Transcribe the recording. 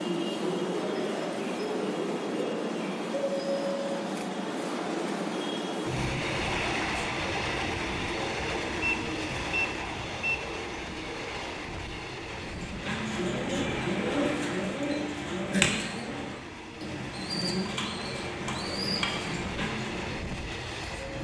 (no speech)